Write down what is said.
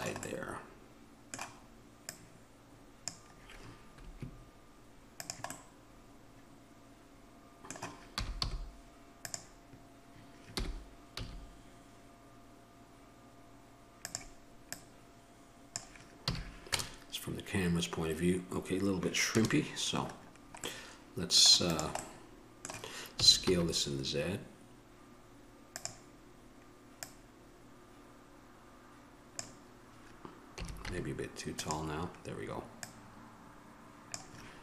there. It's from the camera's point of view. Okay, a little bit shrimpy, so let's scale this in the Z. Maybe a bit too tall now. There we go.